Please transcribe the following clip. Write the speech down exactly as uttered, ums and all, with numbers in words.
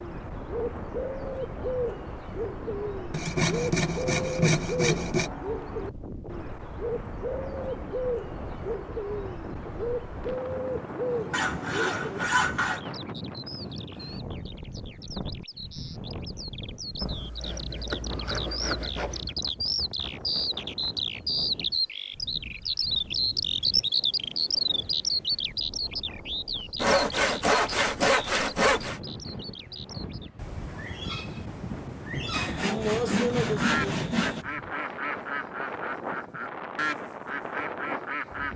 (no speech)